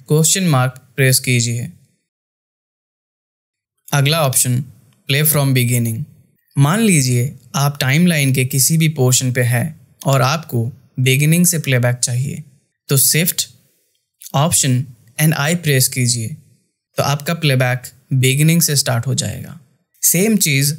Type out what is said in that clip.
Question mark press कीजिए। अगला option play from beginning. मान लीजिए आप टाइमलाइन के किसी भी पोर्शन पे है और आपको बिगिनिंग से प्लेबैक चाहिए, तो shift option and I press कीजिए तो आपका प्लेबैक बिगिनिंग से स्टार्ट हो जाएगा। सेम चीज़